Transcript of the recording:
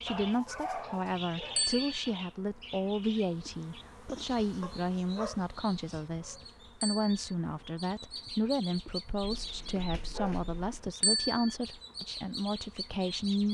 She did not stop, however, till she had lit all the 80, but Shahi Ibrahim was not conscious of this, and when soon after that Nur-Eddin proposed to have some of the lustres lit, he answered, and mortification